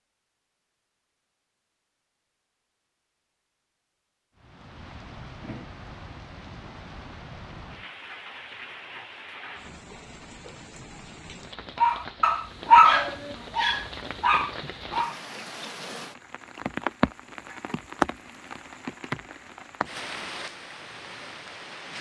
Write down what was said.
(no speech)